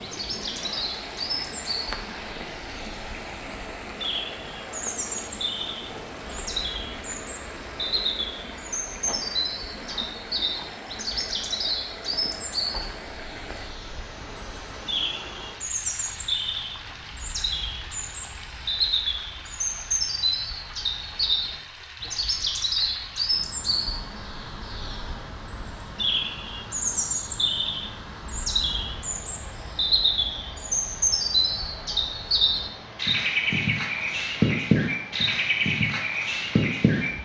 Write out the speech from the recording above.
(no speech)